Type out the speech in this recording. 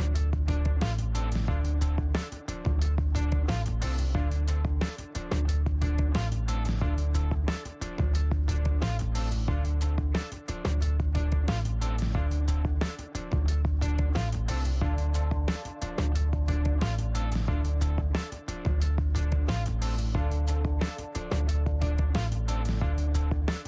(no speech)